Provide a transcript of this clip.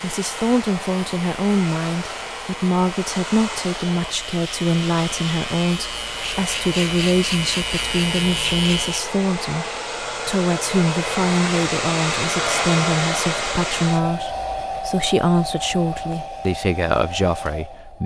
Mrs. Thornton thought in her own mind that Margaret had not taken much care to enlighten her aunt as to the relationship between the Mr. and Mrs. Thornton, towards whom the fine lady aunt was extending her soft patronage, so she answered shortly. The figure of Geoffrey